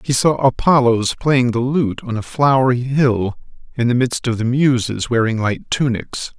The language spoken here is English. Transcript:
he saw Apollos playing the lute on a flowery hill in the midst of the Muses wearing light tunics.